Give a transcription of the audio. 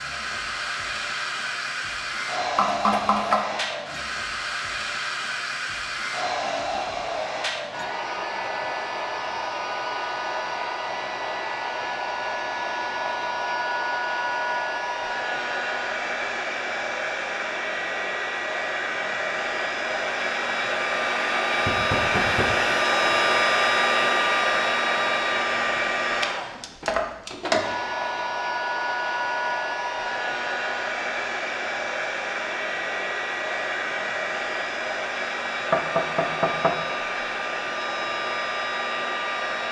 (no speech)